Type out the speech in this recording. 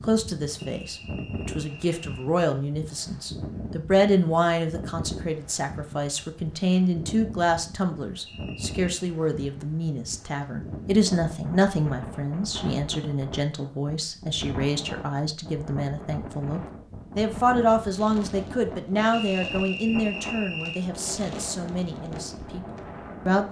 Close to this vase, which was a gift of royal munificence, the bread and wine of the consecrated sacrifice were contained in 2 glass tumblers, scarcely worthy of the meanest tavern. "It is nothing, nothing, my friends," she answered in a gentle voice, as she raised her eyes to give the man a thankful look. "They have fought it off as long as they could, but now they are going in their turn where they have sent so many innocent people." Throughout